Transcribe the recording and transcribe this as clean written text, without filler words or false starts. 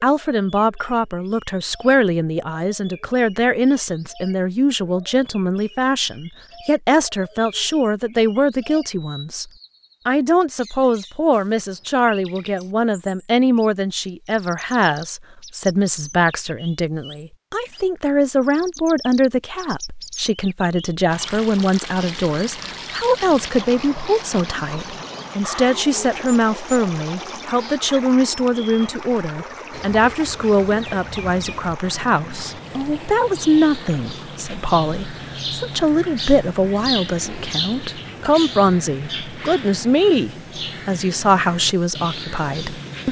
Alfred and Bob Cropper looked her squarely in the eyes and declared their innocence in their usual gentlemanly fashion, yet Esther felt sure that they were the guilty ones. "I don't suppose poor Mrs. Charlie will get one of them any more than she ever has," said Mrs. Baxter indignantly. "I think there is a round board under the cap," she confided to Jasper when once out of doors. "How else could they be pulled so tight?" Instead, she set her mouth firmly, helped the children restore the room to order, and after school went up to Isaac Cropper's house. "Oh, that was nothing," said Polly. "Such a little bit of a while doesn't count." "Come, Phronsie. Goodness me!" as you saw how she was occupied.